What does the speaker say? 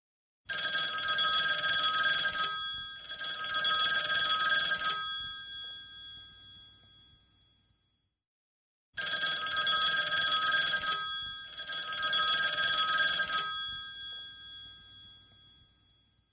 (no speech)